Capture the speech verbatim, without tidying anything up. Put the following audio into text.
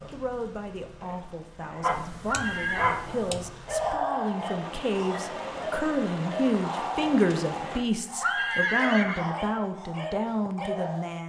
The road by the awful thousands, vomiting out of hills, sprawling from caves, curling huge fingers of beasts, around and about and down to the man.